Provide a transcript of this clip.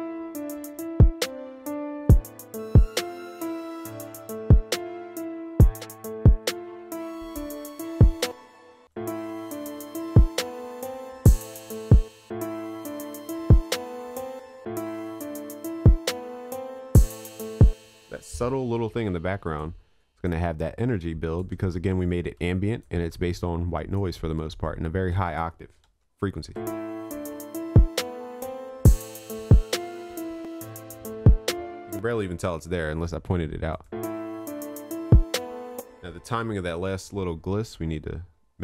That subtle little thing in the background is going to have that energy build because, again, we made it ambient and it's based on white noise for the most part in a very high octave frequency. You can barely even tell it's there unless I pointed it out. Now the timing of that last little gliss, we need to